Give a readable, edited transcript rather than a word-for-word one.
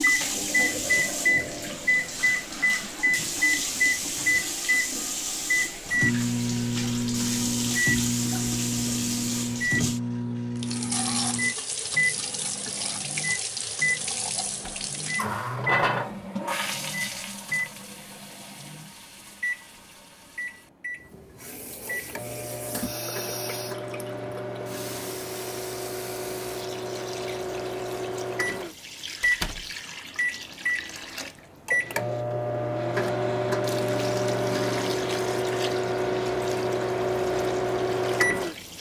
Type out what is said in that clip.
(no speech)